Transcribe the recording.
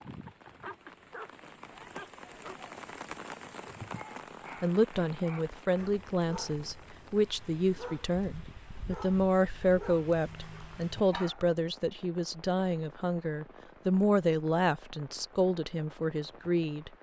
and looked on him with friendly glances, which the youth returned. But the more Ferko wept and told his brothers that he was dying of hunger, the more they laughed and scolded him for his greed.